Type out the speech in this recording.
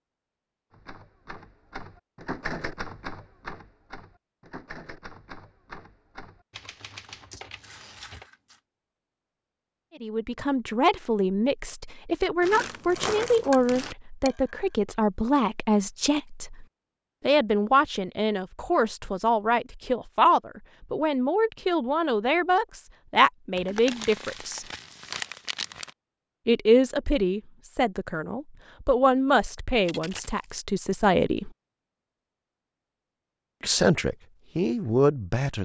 Would become dreadfully mixed if it were not fortunately ordered that the crickets are black as jet. They had been watching, and of course 'twas all right to kill father, but when Mord killed one o' their bucks, that made a big difference. "It is a pity," said the Colonel, "but one must pay one's tax to society." Eccentric, he would batter